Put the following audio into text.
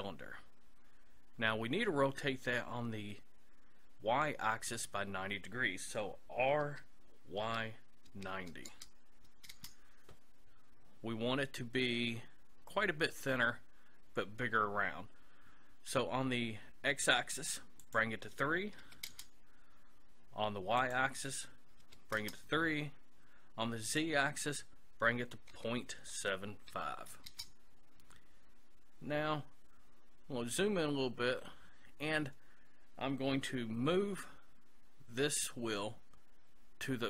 cylinder. Now we need to rotate that on the y-axis by 90 degrees. So RY90. We want it to be quite a bit thinner but bigger around. So on the x-axis, bring it to 3. On the y-axis, bring it to 3. On the z-axis, bring it to 0.75. Now, we'll zoom in a little bit, and I'm going to move this wheel to the